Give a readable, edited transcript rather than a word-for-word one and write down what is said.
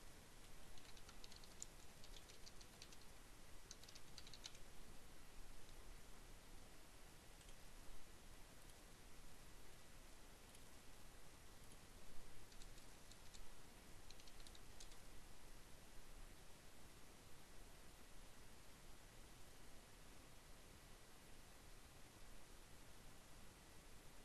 (no speech)